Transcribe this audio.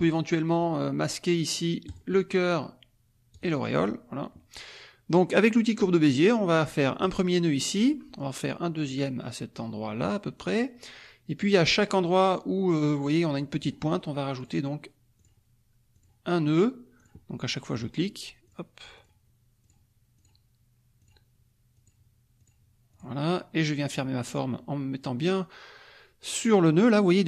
ou éventuellement masquer ici le cœur et l'auréole, voilà. Donc avec l'outil courbe de Bézier, on va faire un premier nœud ici, on va faire un deuxième à cet endroit-là à peu près, et puis à chaque endroit où vous voyez on a une petite pointe, on va rajouter donc un nœud, donc à chaque fois je clique, hop, voilà, et je viens fermer ma forme en me mettant bien sur le nœud, là vous voyez